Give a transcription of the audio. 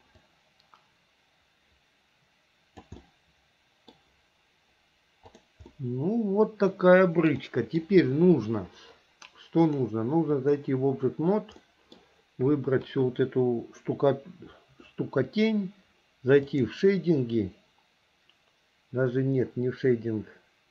Ну, вот такая брычка. Теперь нужно, что нужно? Нужно зайти в Object Mode, выбрать всю вот эту штукотень, зайти в шейдинги. Даже нет, не в шейдинг.